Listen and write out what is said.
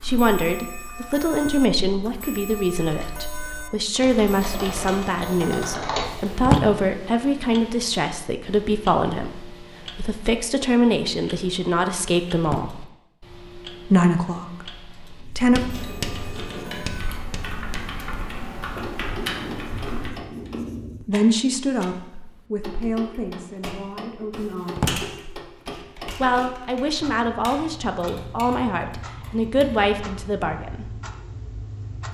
She wondered, with little intermission, what could be the reason of it, was sure there must be some bad news, and thought over every kind of distress that could have befallen him, with a fixed determination that he should not escape them all. 9 o'clock. 10 o'clock. Then she stood up, with pale face and wide open eyes. Well, I wish him out of all his trouble with all my heart, and a good wife into the bargain.